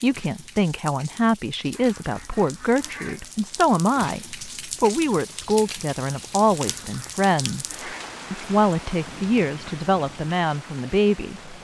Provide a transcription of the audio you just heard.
You can't think how unhappy she is about poor Gertrude, and so am I, for we were at school together and have always been friends. While it takes years to develop the man from the baby,